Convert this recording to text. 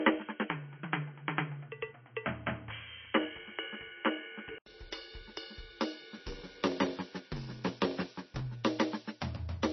(no speech)